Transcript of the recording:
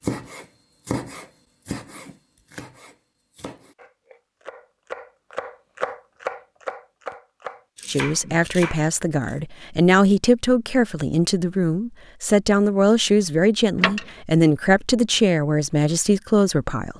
shoes after he passed the guard, and now he tiptoed carefully into the room, set down the royal shoes very gently, and then crept to the chair where His Majesty's clothes were piled.